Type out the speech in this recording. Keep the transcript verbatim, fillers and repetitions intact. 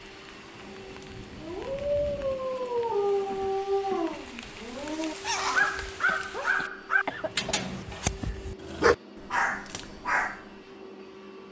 (no speech)